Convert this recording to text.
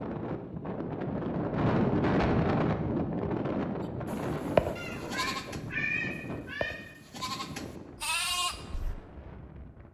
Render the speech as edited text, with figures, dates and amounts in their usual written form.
(no speech)